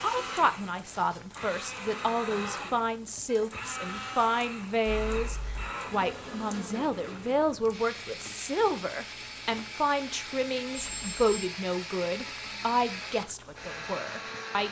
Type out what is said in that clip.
I cried when I saw them first, with all those fine silks and fine veils. Why, Mamselle, their veils were worked with silver, and fine trimmings boded no good. I guessed what they were. I